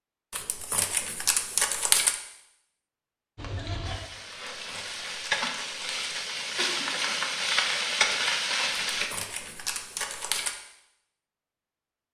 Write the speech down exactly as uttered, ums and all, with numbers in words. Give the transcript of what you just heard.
(no speech)